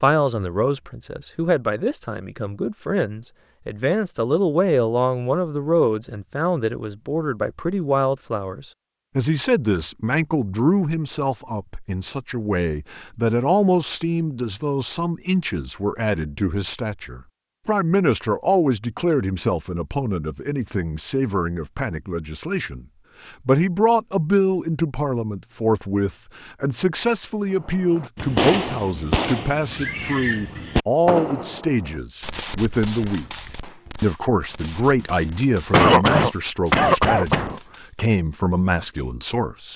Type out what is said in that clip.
Files and the Rose Princess, who had by this time become good friends, advanced a little way along one of the roads and found that it was bordered by pretty wild flowers. As he said this, Mankell drew himself up in such a way that it almost seemed as though some inches were added to his stature. Prime Minister always declared himself an opponent of anything savoring of panic legislation, but he brought a bill into Parliament forthwith and successfully appealed to both houses to pass it through all its stages within the week. Of course, the great idea for that masterstroke of strategy came from a masculine source.